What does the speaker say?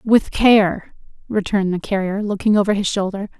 "With care," returned the carrier, looking over his shoulder.